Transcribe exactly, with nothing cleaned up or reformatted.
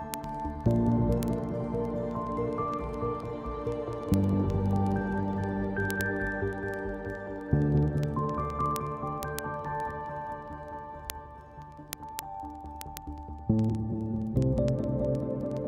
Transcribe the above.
(no speech)